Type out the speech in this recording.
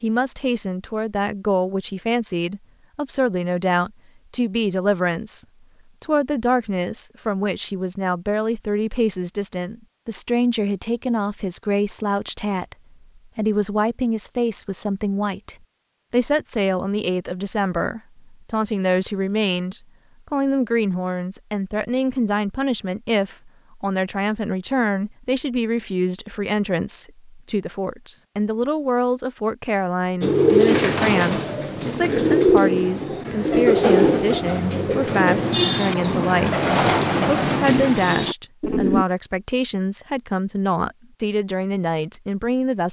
he must hasten toward that goal which he fancied, absurdly no doubt, to be deliverance, toward the darkness from which he was now barely 30 paces distant. The stranger had taken off his gray slouched hat, and he was wiping his face with something white. They set sail on the 8th of December, taunting those who remained, calling them greenhorns, and threatening condign punishment if, on their triumphant return, they should be refused free entrance to the fort. In the little world of Fort Caroline, miniature France, cliques and parties, conspiracy and sedition were fast entering into life. Hopes had been dashed, and wild expectations had come to naught. Succeeded during the night in bringing the vessel